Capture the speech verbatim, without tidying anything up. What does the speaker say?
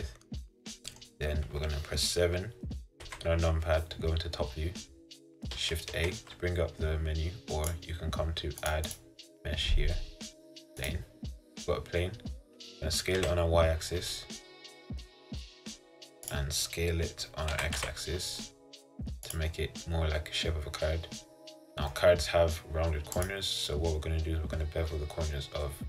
Then we're going to press seven on our numpad to go into top view. Shift A to bring up the menu, or you can come to add mesh here. Plane. Got a plane. I'm going to scale it on our Y axis and scale it on our X axis to make it more like a shape of a card. Now cards have rounded corners, so what we're going to do is we're going to bevel the corners of